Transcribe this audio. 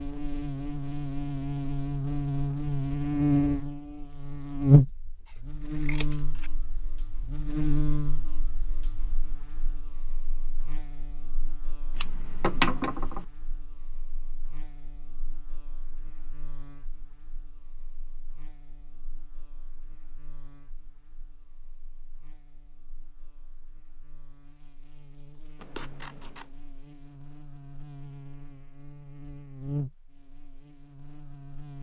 (no speech)